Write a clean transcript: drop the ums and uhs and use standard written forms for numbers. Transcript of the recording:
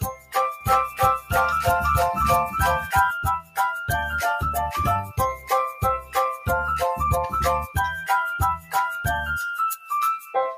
(no speech)